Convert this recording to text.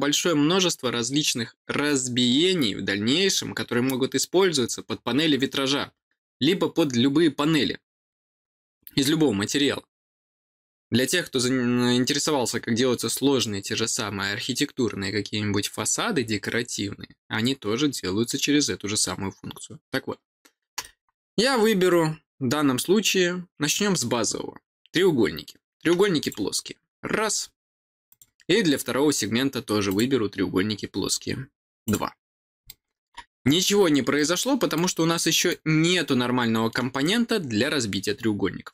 большое множество различных разбиений в дальнейшем, которые могут использоваться под панели витража, либо под любые панели из любого материала. Для тех, кто интересовался, как делаются сложные те же самые архитектурные какие-нибудь фасады декоративные, они тоже делаются через эту же самую функцию. Так вот, я выберу в данном случае, начнем с базового. Треугольники. Треугольники плоские. Раз. И для второго сегмента тоже выберу треугольники плоские. 2. Ничего не произошло, потому что у нас еще нету нормального компонента для разбития треугольников.